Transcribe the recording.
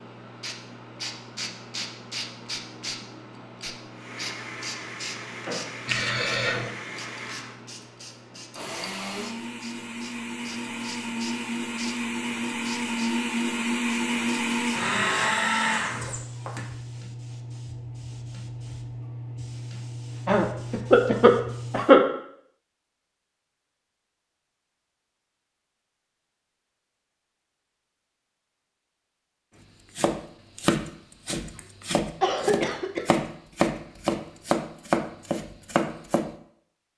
(no speech)